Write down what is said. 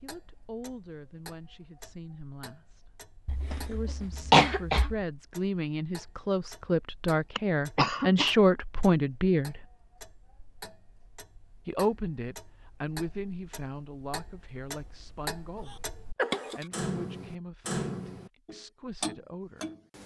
He looked older than when she had seen him last. There were some silver threads gleaming in his close-clipped dark hair and short, pointed beard. He opened it, and within he found a lock of hair like spun gold, and from which came a faint, exquisite odor.